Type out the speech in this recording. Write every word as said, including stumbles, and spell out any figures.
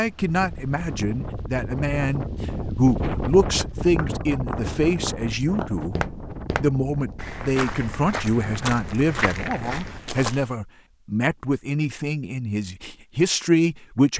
I cannot imagine that a man who looks things in the face as you do, the moment they confront you, has not lived at all, has never met with anything in his history which